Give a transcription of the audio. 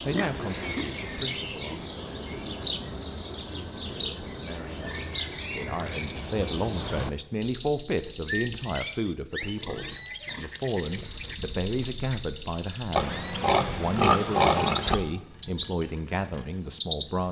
They have constituted the principle of marrying in Ireland. They have long furnished nearly 4/5 of the entire food of the peoples. In the fallen, the berries are gathered by the hand. One laborer on a tree, employed in gathering the small branches,